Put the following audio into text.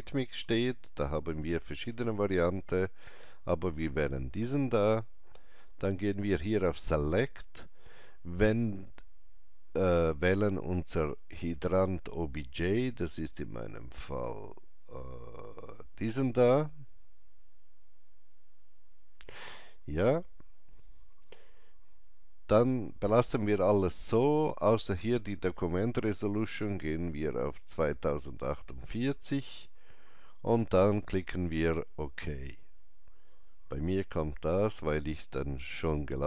Rhythmik steht. Da haben wir verschiedene Varianten, aber wir wählen diesen da. Dann gehen wir hier auf Select, wählen unser Hydrant OBJ, das ist in meinem Fall diesen da. Ja. Dann belassen wir alles so, außer hier die Dokument Resolution, gehen wir auf 2048 und dann klicken wir OK. Bei mir kommt das, weil ich dann schon geladen